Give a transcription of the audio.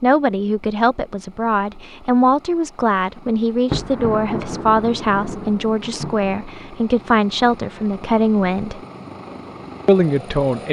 Nobody who could help it was abroad, and Walter was glad when he reached the door of his father's house in George's Square and could find shelter from the cutting wind. Whirling a tone